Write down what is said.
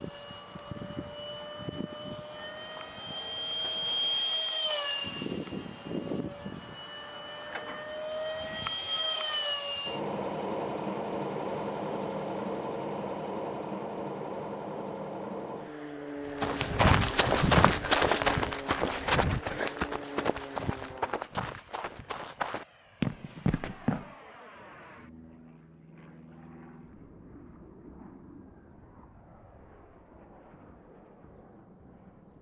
(no speech)